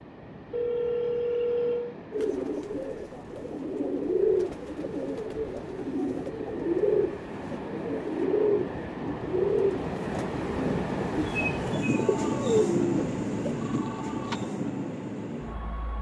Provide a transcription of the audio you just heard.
(no speech)